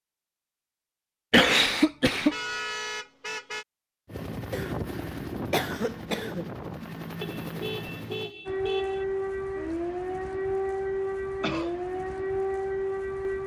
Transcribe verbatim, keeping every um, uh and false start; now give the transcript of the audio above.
(no speech)